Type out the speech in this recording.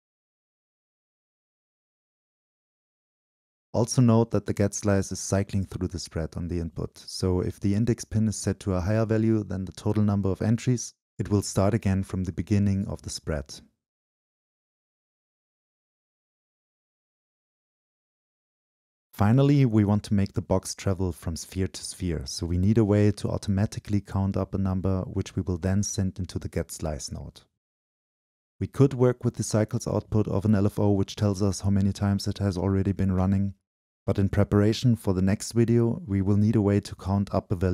Also note that the get slice is cycling through the spread on the input. So if the index pin is set to a higher value than the total number of entries, it will start again from the beginning of the spread. Finally, we want to make the box travel from sphere to sphere, so we need a way to automatically count up a number which we will then send into the get slice node. We could work with the cycles output of an LFO which tells us how many times it has already been running, but in preparation for the next video we will need a way to count up a value